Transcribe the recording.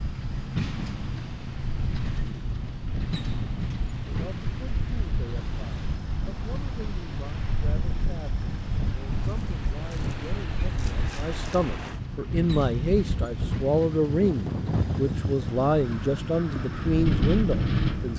My stomach, for in my haste I swallowed a ring which was lying just under the Queen's window.